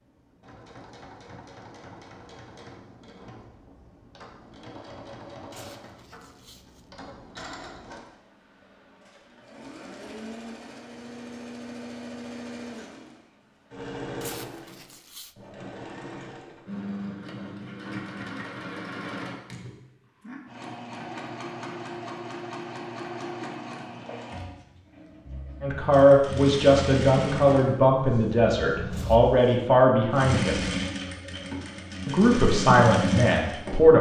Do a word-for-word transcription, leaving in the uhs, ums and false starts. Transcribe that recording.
The car was just a gun-colored bump in the desert, already far behind him. A group of silent men poured